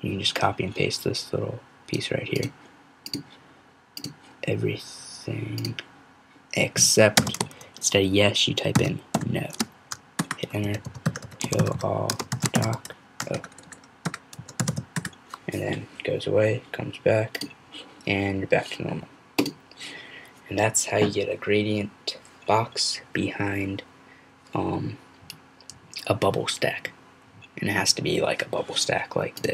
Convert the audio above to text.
You can just copy and paste this little piece right here. Everything except, instead of yes, you type in no. Hit enter, kill all doc, and then goes away, comes back, and you're back to normal. And that's how you get a gradient box behind a bubble stack. And it has to be like a bubble stack like this.